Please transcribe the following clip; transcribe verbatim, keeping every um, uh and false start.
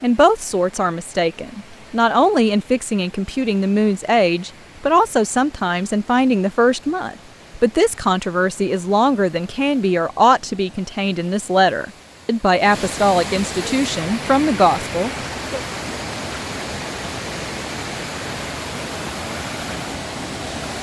and both sorts are mistaken, not only in fixing and computing the moon's age, but also sometimes in finding the first month. But this controversy is longer than can be or ought to be contained in this letter, by apostolic institution from the Gospel.